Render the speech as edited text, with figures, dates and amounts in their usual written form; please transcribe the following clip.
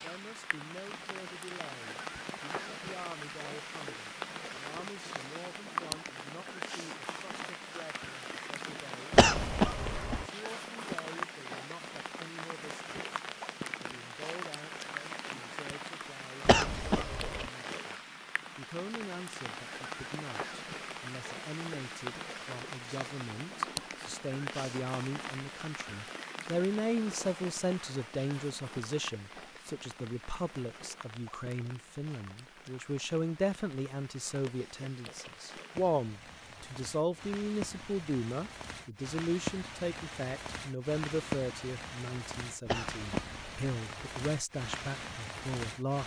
There must be no further delay. Now that the army die of hunger, the armies of the Northern Front have not received a crust of bread for several days. 2 or 3 days they will not have any more biscuits. They will doled out in reserves of days. The opponent answered that he could not, unless it emanated from a government sustained by the army and the country. There remain several centres of dangerous opposition, such as the republics of Ukraine and Finland, which were showing definitely anti-Soviet tendencies. 1. To dissolve the Municipal Duma, the dissolution to take effect November the 30th, 1917. Hill put the Rest back and forward